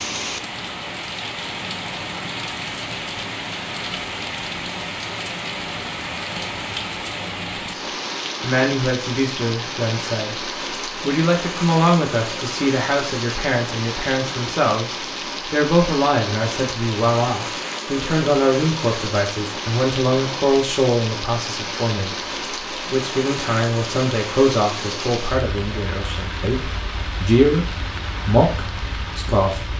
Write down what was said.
Many Mercedes Glen said, "Would you like to come along with us to see the house of your parents and your parents themselves? They are both alive and are said to be well off." We turned on our Runecorp devices and went along a coral shoal in the process of forming, which given time will someday close off this whole part of the Indian Ocean. Jeer, mock, scoff,